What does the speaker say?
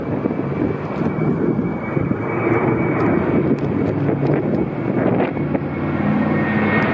(no speech)